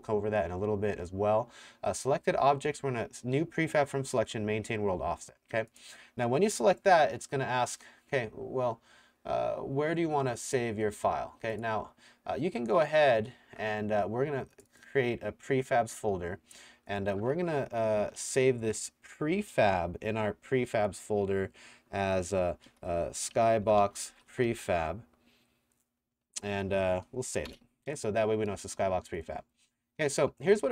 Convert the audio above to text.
cover that in a little bit as well. Selected objects, we're going to new prefab from selection, maintain world offset. Okay. Now, when you select that, it's going to ask, okay, well, where do you want to save your file? Okay. Now, you can go ahead and we're going to create a prefabs folder, and we're going to save this prefab in our prefabs folder as Skybox prefab, and we'll save it. Okay, so that way we know it's a Skybox prefab. Okay, so here's what